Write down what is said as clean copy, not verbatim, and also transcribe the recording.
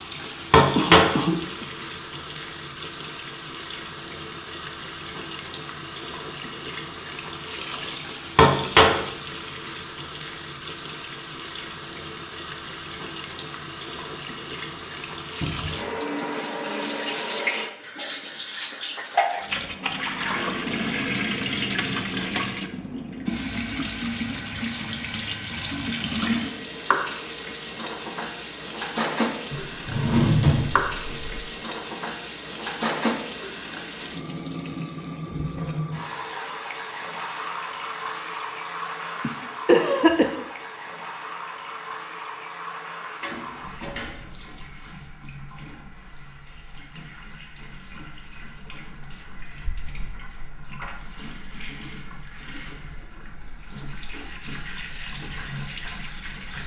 (no speech)